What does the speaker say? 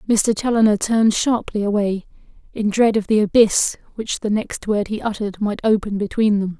Mr. Challoner turned sharply away, in dread of the abyss which the next word he uttered might open between them.